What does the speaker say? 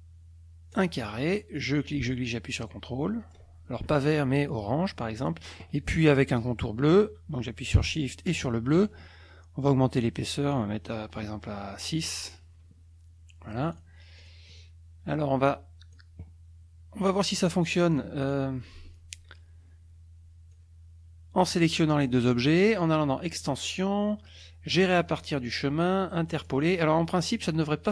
un carré, je clique, j'appuie sur CTRL, alors pas vert mais orange par exemple, et puis avec un contour bleu, donc j'appuie sur Shift et sur le bleu, on va augmenter l'épaisseur, on va mettre par exemple à 6, voilà. Alors on va voir si ça fonctionne en sélectionnant les deux objets, en allant dans Extension, Gérer à partir du chemin, Interpoler. Alors en principe ça ne devrait pas